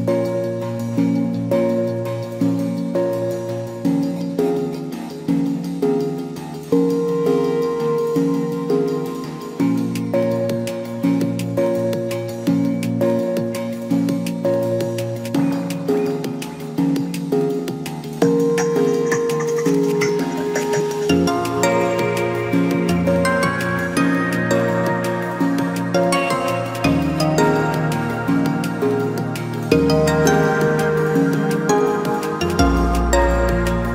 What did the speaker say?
(no speech)